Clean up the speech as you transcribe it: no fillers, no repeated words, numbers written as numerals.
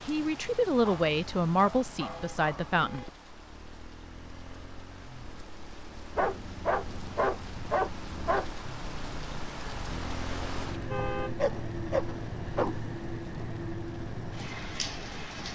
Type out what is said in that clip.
He retreated a little way to a marble seat beside the fountain.